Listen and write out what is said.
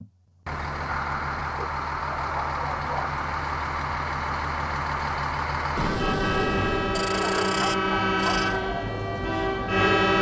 (no speech)